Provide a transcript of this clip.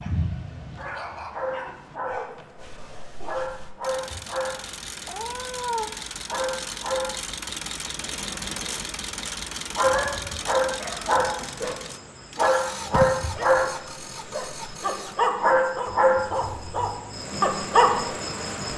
(no speech)